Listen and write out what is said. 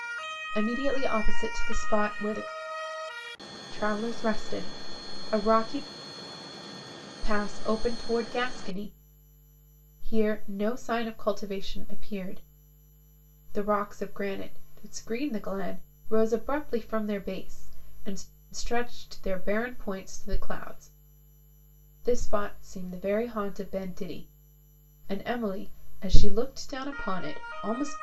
Immediately opposite to the spot where the travelers rested, a rocky pass opened toward Gascony. Here no sign of cultivation appeared. The rocks of granite that screened the glen rose abruptly from their base, and stretched their barren points to the clouds. This spot seemed the very haunt of banditti, and Emily, as she looked down upon it, almost